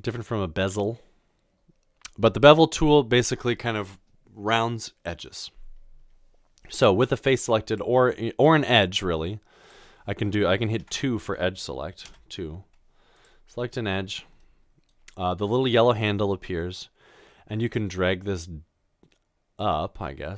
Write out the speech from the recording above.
different from a bezel. But the bevel tool basically kind of rounds edges. So with a face selected or an edge really, I can hit 2 for edge select. 2. Select an edge. The little yellow handle appears, and you can drag this up, I guess.